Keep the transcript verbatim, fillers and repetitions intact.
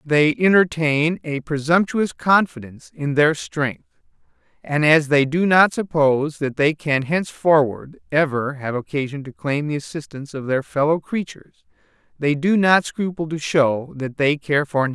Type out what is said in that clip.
They entertain a presumptuous confidence in their strength, and as they do not suppose that they can henceforward ever have occasion to claim the assistance of their fellow creatures, they do not scruple to show that they care for